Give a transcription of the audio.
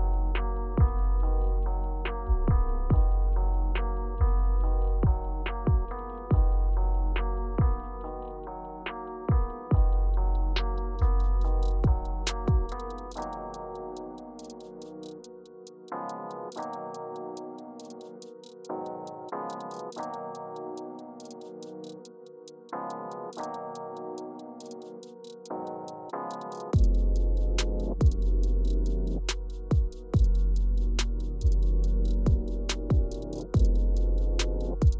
(no speech)